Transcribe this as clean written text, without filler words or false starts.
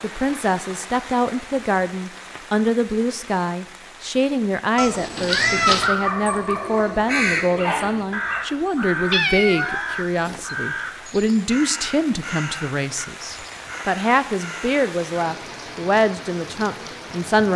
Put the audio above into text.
The princesses stepped out into the garden under the blue sky, shading their eyes at first because they had never before been in the golden sunlight. She wondered with a vague curiosity what induced him to come to the races. But half his beard was left, wedged in the trunk, and sunrise.